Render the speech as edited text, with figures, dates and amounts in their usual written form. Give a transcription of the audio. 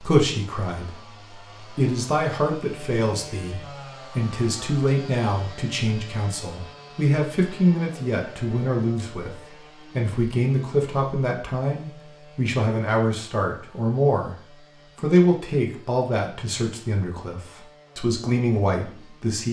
"Cush," he cried, "it is thy heart that fails thee, and 'tis too late now to change counsel. We have 15 minutes yet to win or lose with, and if we gain the cliff top in that time, we shall have an hour's start, or more, for they will take all that to search the undercliff." It was gleaming white, the sea